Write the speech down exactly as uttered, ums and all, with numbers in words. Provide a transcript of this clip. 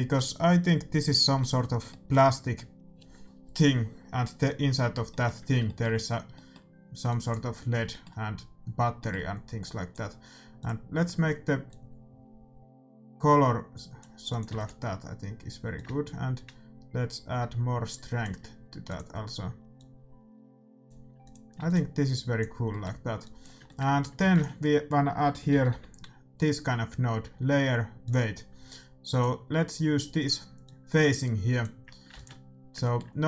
because I think this is some sort of plastic thing, and the inside of that thing there is a some sort of L E D and battery and things like that. And let's make the color something like that. I think is very good, and let's add more strength to that also. I think this is very cool like that. And then we wanna add here this kind of node, layer weight. So let's use this facing here. So no